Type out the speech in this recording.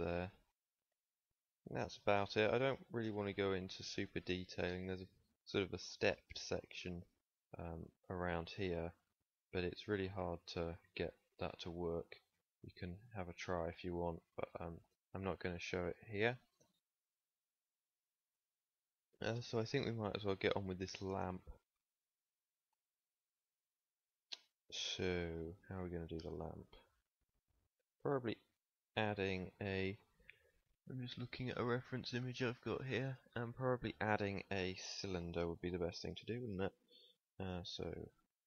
there. And that's about it. I don't really want to go into super detailing. There's a sort of a stepped section around here, but it's really hard to get that to work. You can have a try if you want, but I'm not going to show it here. So I think we might as well get on with this lamp. So how are we going to do the lamp? Probably adding a, I'm just looking at a reference image I've got here, and probably adding a cylinder would be the best thing to do, wouldn't it? So